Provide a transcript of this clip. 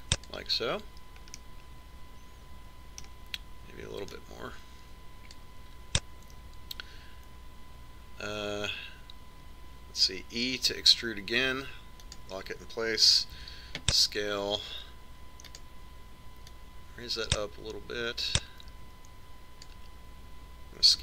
like so. Maybe a little bit more. Let's see, E to extrude again, lock it in place, scale, raise that up a little bit.